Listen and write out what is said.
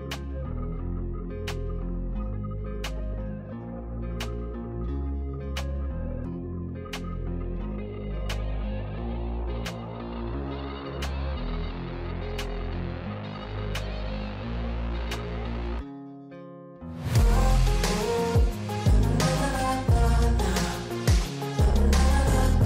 (no speech)